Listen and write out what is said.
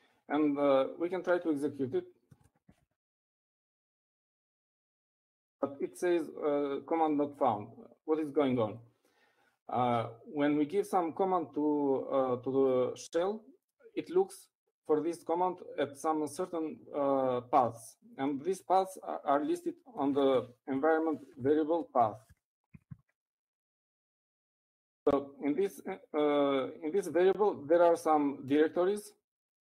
And we can try to execute it. But it says command not found. What is going on? When we give some command to the shell, it looks for this command at some certain paths. And these paths are listed on the environment variable path. So in this variable, there are some directories